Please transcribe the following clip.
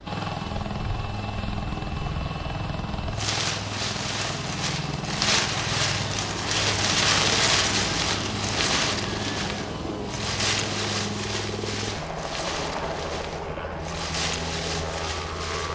(no speech)